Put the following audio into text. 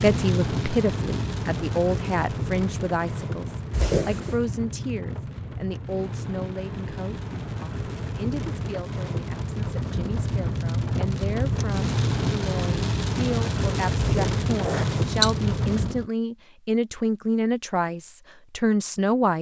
Betsy looked pitifully at the old hat fringed with icicles, like frozen tears, and the old snow-laden coat. Off into the field during the absence of Jimmy Scarecrow, and there from the lorry, field, or abstract form shall be instantly, in a twinkling and a trice, turned Snow White